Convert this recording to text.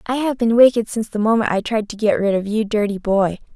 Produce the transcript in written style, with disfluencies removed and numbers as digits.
I have been wicked since the moment I tried to get rid of you, dirty boy.